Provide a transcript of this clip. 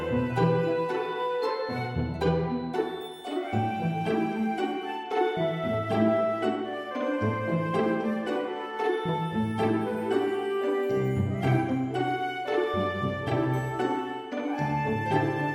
(no speech)